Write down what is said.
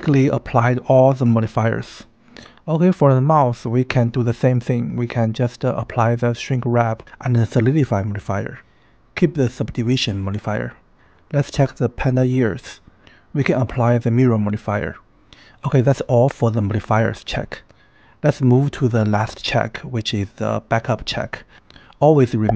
quickly apply all the modifiers. Okay, for the mouse, we can do the same thing. We can just apply the shrink wrap and the solidify modifier. Keep the subdivision modifier. Let's check the panda ears. We can apply the mirror modifier. Okay, that's all for the modifiers check. Let's move to the last check, which is the backup check. Always remember